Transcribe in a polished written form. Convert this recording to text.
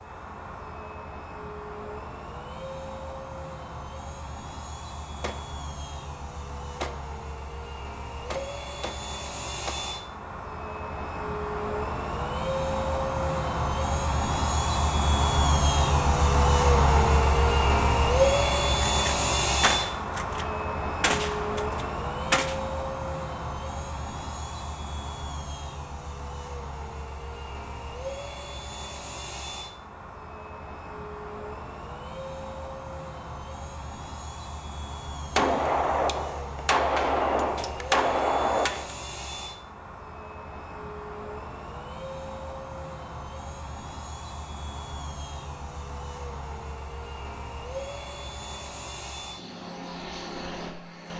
(no speech)